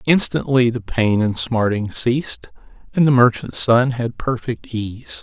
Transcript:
Instantly the pain and smarting ceased, and the merchant's son had perfect ease.